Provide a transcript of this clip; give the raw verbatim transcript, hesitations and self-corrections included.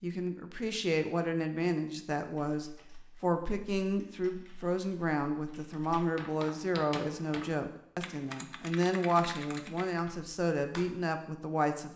you can appreciate what an advantage that was, for picking through frozen ground with the thermometer below zero is no joke. Testing them, and then washing with one ounce of soda beaten up with the whites of